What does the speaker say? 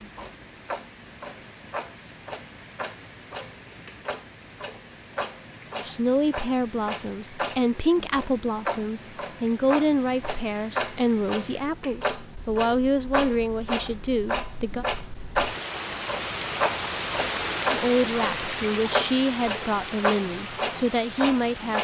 Snowy pear blossoms, and pink apple blossoms, and golden ripe pears, and rosy apples. But while he was wondering what he should do, the old rack in which she had brought the linen, so that he might have